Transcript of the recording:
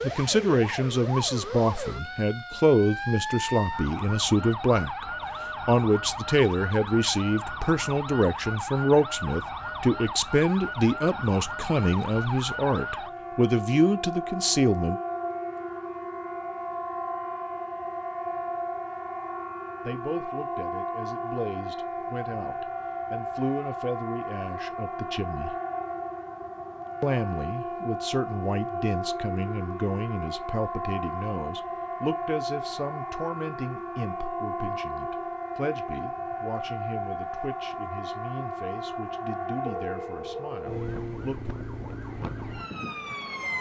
The considerations of Mrs. Boffin had clothed Mr. Sloppy in a suit of black, on which the tailor had received personal direction from Rokesmith to expend the utmost cunning of his art, with a view to the concealment. They both looked at it as it blazed, went out, and flew in a feathery ash up the chimney. Lamley, with certain white dints coming and going in his palpitating nose, looked as if some tormenting imp were pinching it. Fledgeby, watching him with a twitch in his mean face which did duty there for a smile, looked